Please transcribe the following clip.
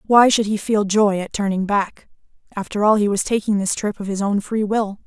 Why should he feel joy at turning back? After all, he was taking this trip of his own free will.